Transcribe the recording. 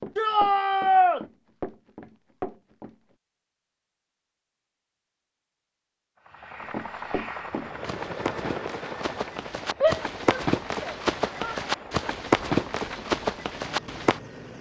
(no speech)